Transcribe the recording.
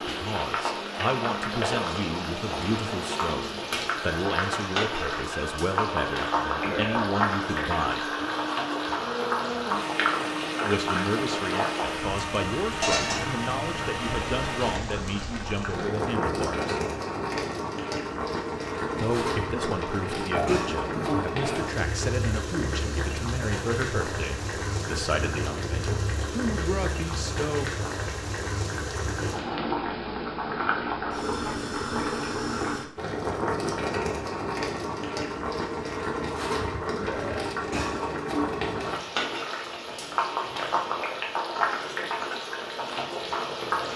Pause. I want to present you with a beautiful stone that will answer your purpose as well or better than any one you could buy. Was the nervous reaction caused by your fright and the knowledge that you had done wrong that made you jump over the handlebars? Though, if this one proves to be a good joke, Mr. Track set it in a pooch and give it to Mary for her birthday, decided the young inventor. Who brought these stones?